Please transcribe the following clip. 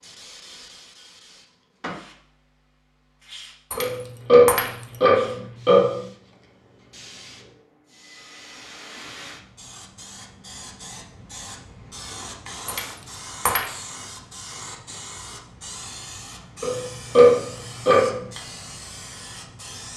(no speech)